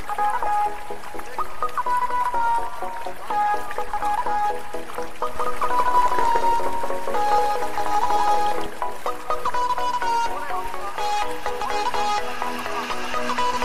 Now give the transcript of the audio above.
(no speech)